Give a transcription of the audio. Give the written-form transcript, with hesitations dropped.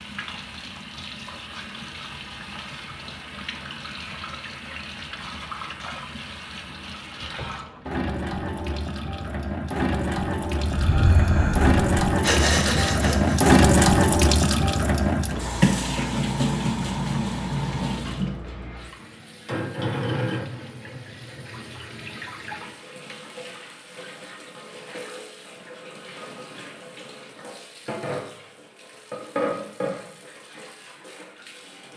(no speech)